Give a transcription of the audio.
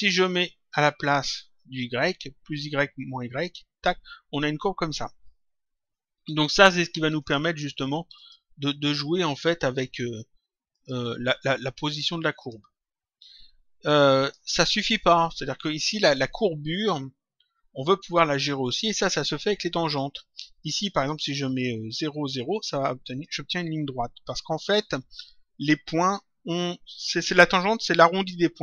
Si je mets à la place du y, plus y moins y, tac, on a une courbe comme ça. Donc ça, c'est ce qui va nous permettre justement de jouer en fait avec la position de la courbe. Ça suffit pas, c'est-à-dire que ici la courbure, on veut pouvoir la gérer aussi, et ça se fait avec les tangentes. Ici par exemple, si je mets 0, 0, ça va j'obtiens une ligne droite, parce qu'en fait les points c'est la tangente, c'est l'arrondi des points.